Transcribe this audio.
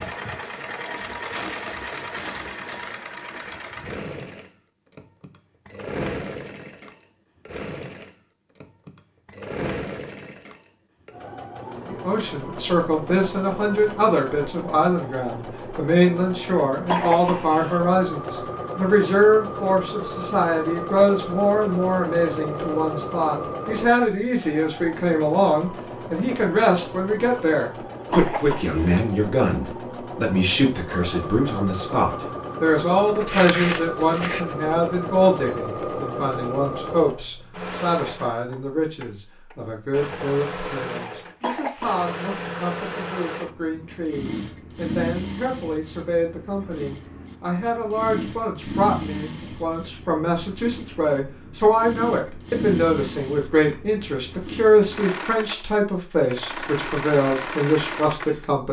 Ocean encircled this and 100 other bits of island ground, the mainland shore, and all the far horizons. The reserve force of society grows more and more amazing to one's thought. He's had it easy as we came along, and he can rest when we get there. Quick, young man, your gun. Let me shoot the cursed brute on the spot. There's all the pleasure that one can have in gold digging, in finding one's hopes satisfied in the riches of a good bill of clearance. Mrs. Todd looked up at the roof of green trees, and then carefully surveyed the company. I had a large bunch brought me once from Massachusetts way, so I know it. I'd been noticing with great interest the curiously French type of face which prevailed in this rustic company.